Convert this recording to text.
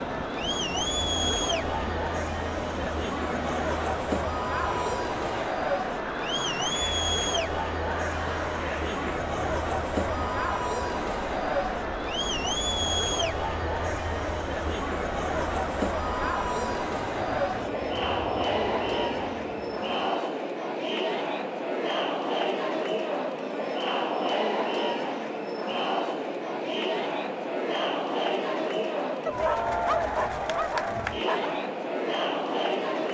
(no speech)